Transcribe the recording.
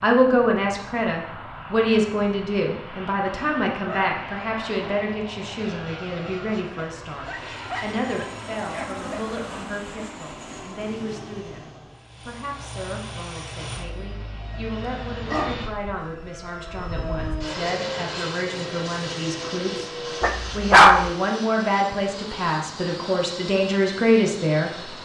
I will go and ask Kreta what he is going to do, and by the time I come back, perhaps you had better get your shoes on again and be ready for a start. Another fell from a bullet from her pistol, and Betty was through them. Perhaps, sir, Ronald said faintly, you will let one of us move right on with Miss Armstrong at once, he said, after emerging from one of these clues. We have only one more bad place to pass, but of course the danger is greatest there.